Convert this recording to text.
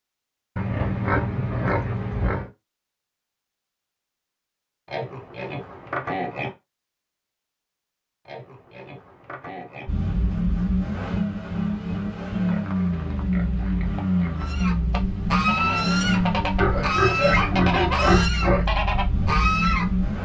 (no speech)